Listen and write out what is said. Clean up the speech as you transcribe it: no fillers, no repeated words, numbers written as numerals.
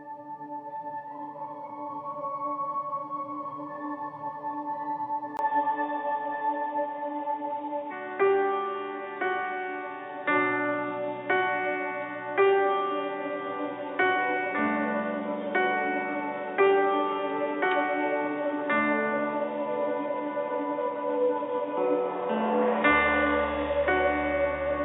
(no speech)